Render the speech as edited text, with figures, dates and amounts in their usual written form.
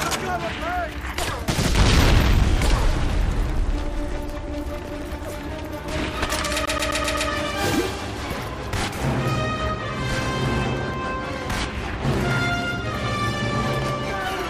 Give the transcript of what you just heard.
(no speech)